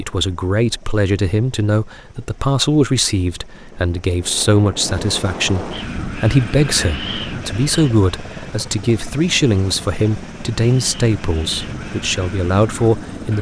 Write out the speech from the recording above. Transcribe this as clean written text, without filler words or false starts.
It was a great pleasure to him to know that the parcel was received and gave so much satisfaction, and he begs her to be so good as to give 3 shillings for him to Dame Staples, which shall be allowed for in the